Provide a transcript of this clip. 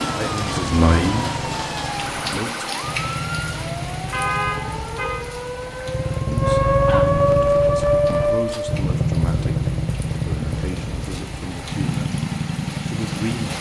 Of mine. Proposes the most dramatic occasional visit from the tuner to the green